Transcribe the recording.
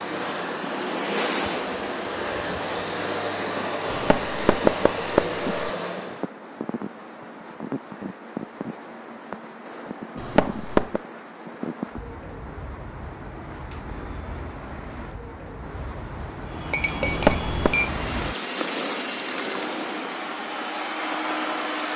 (no speech)